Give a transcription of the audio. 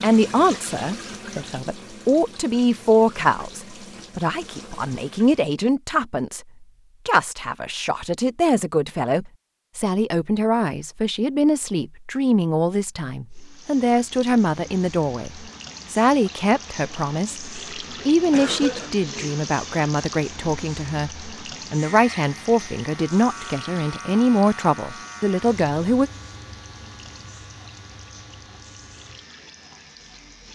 And the answer, said Velvet, ought to be 4 cows. But I keep on making it 8 and 2pence. Just have a shot at it, there's a good fellow. Sally opened her eyes, for she had been asleep, dreaming all this time, and there stood her mother in the doorway. Sally kept her promise, even if she did dream about Grandmother Grape talking to her, and the right-hand forefinger did not get her into any more trouble. The little girl who was